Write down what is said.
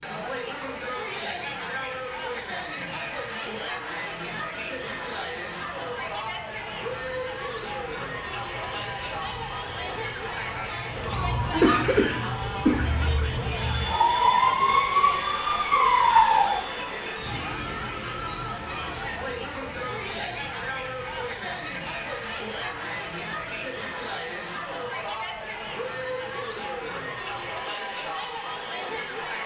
(no speech)